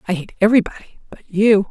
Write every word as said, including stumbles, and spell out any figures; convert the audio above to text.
I hate everybody but you.